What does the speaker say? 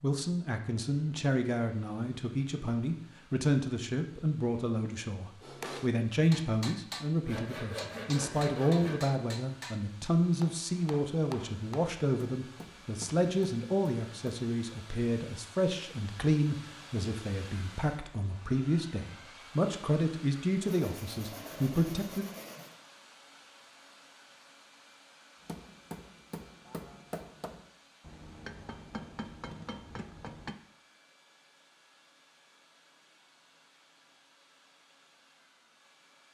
Wilson, Atkinson, Cherrygard and I took each a pony, returned to the ship and brought a load ashore. We then changed ponies and repeated the process. In spite of all the bad weather and the tons of seawater which had washed over them, the sledges and all the accessories appeared as fresh and clean as if they had been packed on the previous day. Much credit is due to the officers who protected